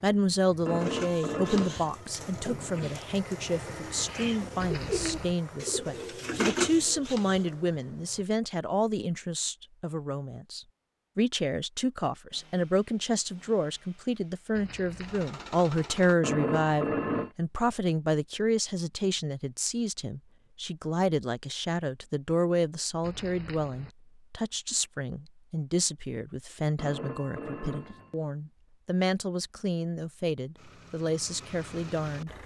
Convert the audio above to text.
Mademoiselle de Langeais opened the box and took from it a handkerchief of extreme fineness stained with sweat. To the two simple-minded women, this event had all the interest of a romance. 3 chairs, 2 coffers, and a broken chest of drawers completed the furniture of the room. All her terrors revived, and profiting by the curious hesitation that had seized him, she glided like a shadow to the doorway of the solitary dwelling, touched a spring, and disappeared with phantasmagoric rapidity. The mantle was clean, though faded, the laces carefully darned,